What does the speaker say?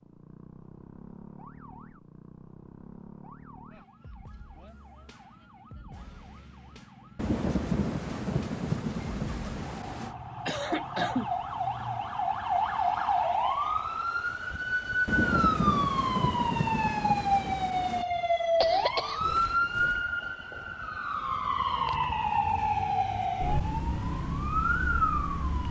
(no speech)